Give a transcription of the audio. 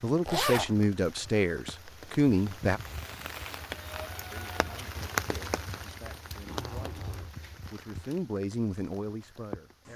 The little procession moved upstairs. Cooney bowed, which were soon blazing with an oily sputter.